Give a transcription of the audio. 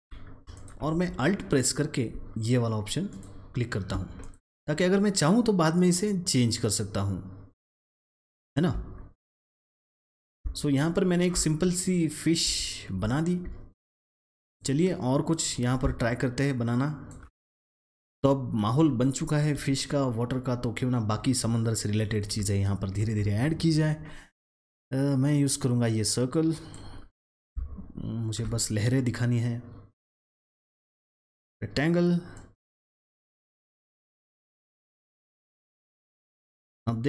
और मैं alt press करके ये वाला ऑप्शन क्लिक करता हूँ, ताकि अगर मैं चाहूँ तो बाद में इसे चेंज कर सकता हूँ, है ना। सो यहाँ पर मैंने एक सिंपल सी फिश बना दी। चलिए और कुछ यहाँ पर ट्राई करते हैं बनाना। तो अब माहौल बन चुका है फिश का, वाटर का, तो क्यों ना बाकी समंदर से रिलेटेड चीज़ें यहाँ पर धीरे धीरे ऐड की जाए। मैं यूज़ करूँगा ये सर्कल, मुझे बस लहरें दिखानी है। रेक्टेंगल, अब